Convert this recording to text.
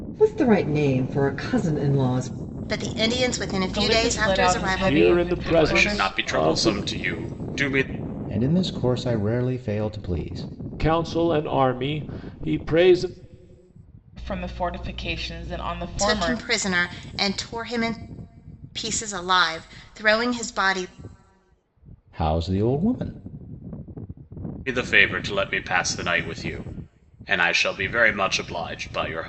What's the right name for our cousin-in-laws? But the Indians, within a few days after his arrival, here in the presence should not be troublesome to you. Do me. And in this course I rarely fail to please council and army. He prays from the fortifications, and on the former took him prisoner and tore him in pieces alive, throwing his body. How's the old woman? Do me the favor to let me pass the night with you, and I shall be very much obliged by your